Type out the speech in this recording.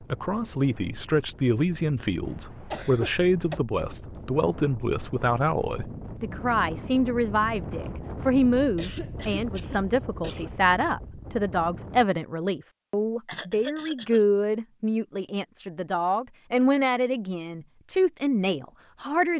Across Lethe stretched the Elysian fields, where the shades of the blessed dwelt in bliss without alloy. The cry seemed to revive Dick, for he moved, and with some difficulty sat up, to the dog's evident relief. "Oh, very good," mutely answered the dog, and went at it again, tooth and nail, harder